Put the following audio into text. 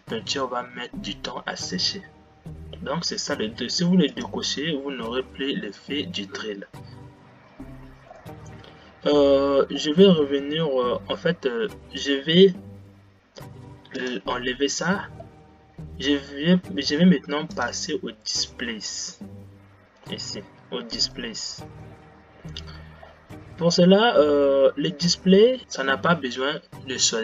peinture va mettre du temps à sécher. Donc c'est ça le 2. Si vous le décochez, vous n'aurez plus l'effet du drill. Je vais revenir, en fait, je vais enlever ça. Je vais maintenant passer au displace. Ici, au displace. Pour cela, le display, ça n'a pas besoin de choisir.